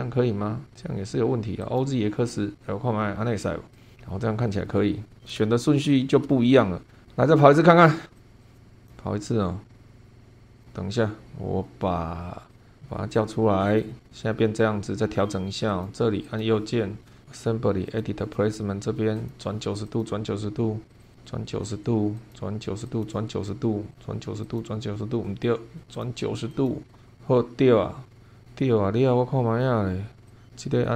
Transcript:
这样可以吗？这样也是有问题啊。OZX 来我看看，那也是，好，这样看起来可以，选的顺序就不一样了。来，再跑一次看看，跑一次哦。等一下，我把它叫出来，现在变这样子，再调整一下哦。这里按右键 ，Assembly Edit Placement 这边转90度，转90度，转90度，转90度，转90度，转90度，转90度，唔对，转90度，好对啊，对啊，你啊，我看卖啊嘞，这个